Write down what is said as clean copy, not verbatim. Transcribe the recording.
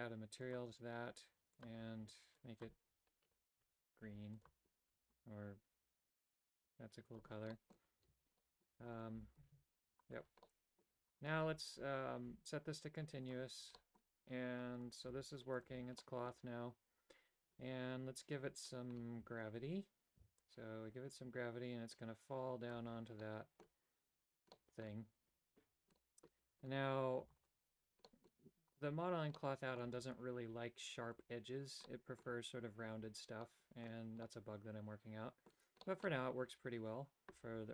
add a material to that and make it green, or that's a cool color. Yep. Now let's set this to continuous, and so this is working, it's cloth now, and let's give it some gravity. So we give it some gravity and it's going to fall down onto that thing. Now the modeling cloth add-on doesn't really like sharp edges, it prefers sort of rounded stuff, and that's a bug that I'm working out. But for now it works pretty well for